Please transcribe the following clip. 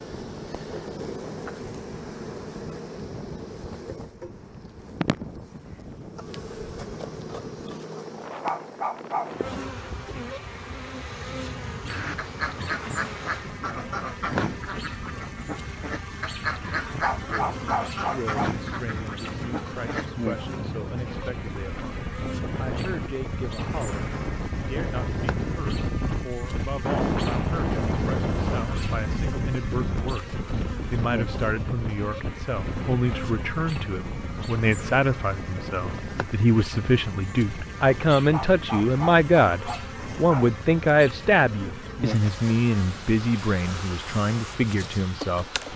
Question so unexpectedly upon it. I heard Jake give a holler, dared not speak first, for above all, not heard him express himself by a single-handed word. They might have started from New York itself, only to return to it when they had satisfied themselves that he was sufficiently duped. I come and touch you, and my God, one would think I had stabbed you. Isn't his mean and busy brain he was trying to figure to himself